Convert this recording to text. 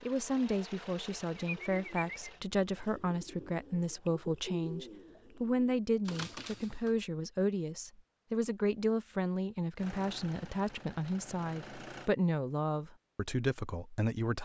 It was some days before she saw Jane Fairfax, to judge of her honest regret in this woeful change, but when they did meet, her composure was odious. There was a great deal of friendly and of compassionate attachment on his side, but no love. "Were too difficult, and that you were